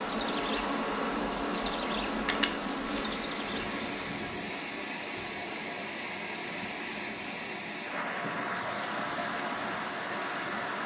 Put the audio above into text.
(no speech)